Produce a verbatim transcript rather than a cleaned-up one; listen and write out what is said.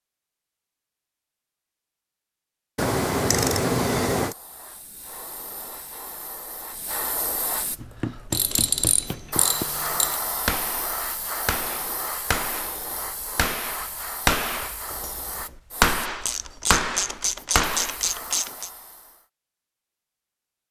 (no speech)